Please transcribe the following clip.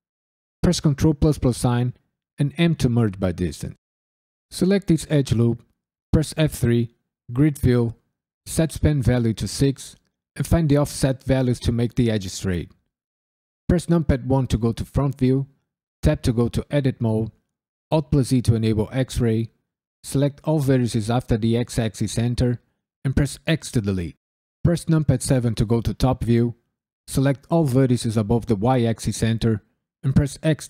Press Ctrl++ and M to merge by distance. Select this edge loop, press F3, Grid Fill, set span value to 6, and find the offset values to make the edge straight. Press numpad 1 to go to front view, tab to go to edit mode, Alt+Z to enable X-ray, select all vertices after the X-axis center, and press X to delete. Press numpad 7 to go to top view, select all vertices above the Y-axis center, and press X